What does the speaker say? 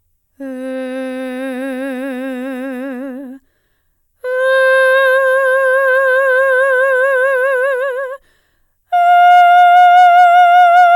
(no speech)